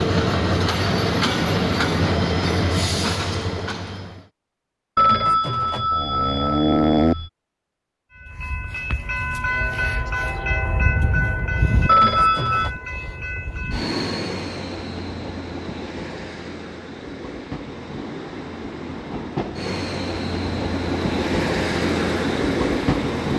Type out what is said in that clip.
(no speech)